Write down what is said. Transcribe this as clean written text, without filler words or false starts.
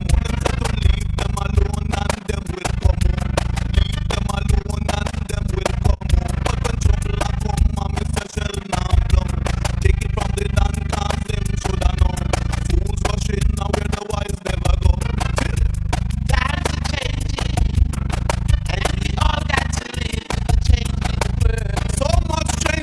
(no speech)